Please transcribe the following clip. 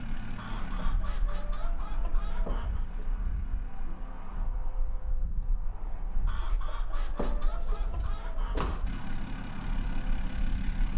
(no speech)